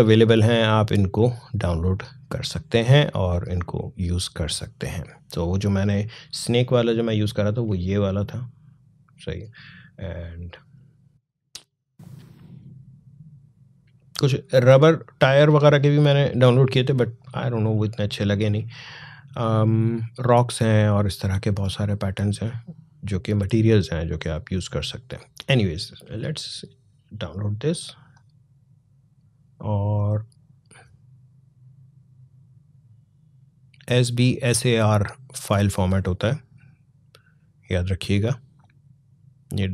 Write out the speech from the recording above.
Available हैं, आप इनको डाउनलोड कर सकते हैं और इनको यूज़ कर सकते हैं। तो वो जो मैंने स्नेक वाला जो मैं यूज़ कर रहा था वो ये वाला था, सही। एंड कुछ रबर टायर वगैरह के भी मैंने डाउनलोड किए थे, बट आई डोंट नो वो इतने अच्छे लगे नहीं। रॉक्स हैं और इस तरह के बहुत सारे पैटर्न्स हैं जो कि मटेरियल्स हैं जो कि आप यूज़ कर सकते हैं। एनीवेज लेट्स डाउनलोड दिस और SBSAR फाइल फॉर्मेट होता है, याद रखिएगा।